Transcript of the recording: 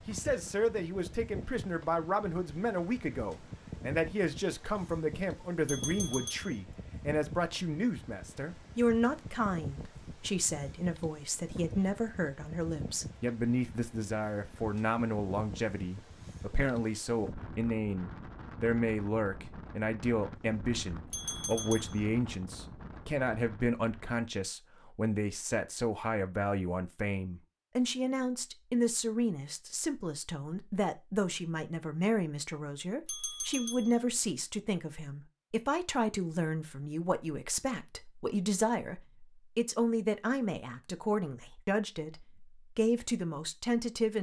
He says, sir, that he was taken prisoner by Robin Hood's men a week ago, and that he has just come from the camp under the greenwood tree, and has brought you news, master. You are not kind, she said in a voice that he had never heard on her lips. Yet beneath this desire for nominal longevity, apparently so inane, there may lurk an ideal ambition of which the ancients cannot have been unconscious when they set so high a value on fame. And she announced in the serenest, simplest tone that, though she might never marry Mr. Rosier, she would never cease to think of him. If I try to learn from you what you expect, what you desire, it's only that I may act accordingly. Judged it, gave to the most tentative and